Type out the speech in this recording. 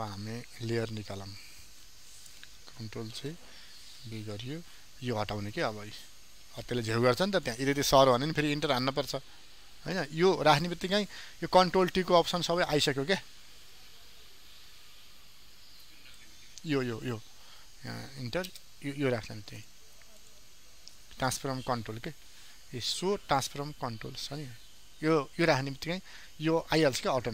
हामी layer निकालौं control चाहिँ B गरियो यो हटाउने के अब त्यसले झेउ गर्छ नि त त्यहाँ यदि सर्यो भने नि फेरि इन्टर हान्न पर्छ हैन यो राख्ने बित्तिकै यो कन्ट्रोल टी को अप्सन सबै आइसक्यो के यो इन्टर यो राख्छ नि त्यही ट्रान्सफर्म कन्ट्रोल के यसो ट्रान्सफर्म कन्ट्रोल छ नि यो राख्ने बित्तिकै यो आइहाल्छ के अटो